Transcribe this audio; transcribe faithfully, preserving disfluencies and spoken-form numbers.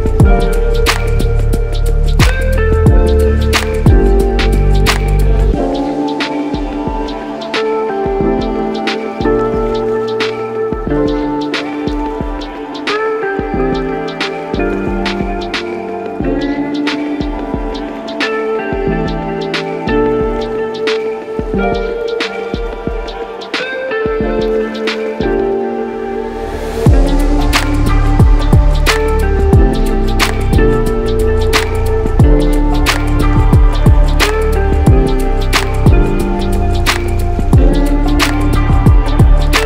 (no speech)